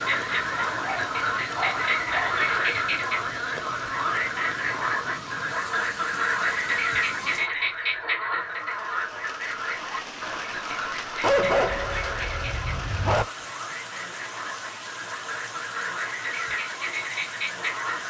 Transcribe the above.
(no speech)